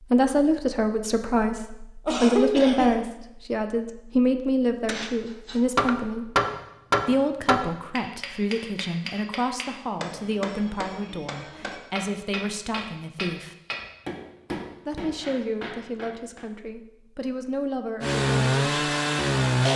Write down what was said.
And as I looked at her with surprise, and a little embarrassed, she added, "He made me live there too, in his company." The old couple crept through the kitchen and across the hall to the open parlor door, as if they were stalking a thief. "Let me show you that he loved his country, but he was no lover of